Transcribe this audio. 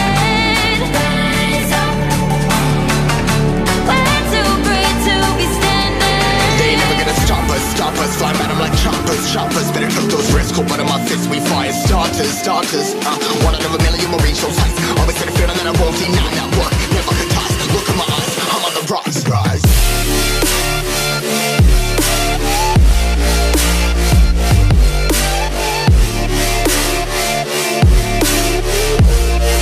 Fly at them like choppers, better cook those wrists, cold butter my fists, we fire starters, one out of a million will reach those heights, always had a feeling that I won't deny, not what, never toss, look in my eyes, I'm on the rocks, rise.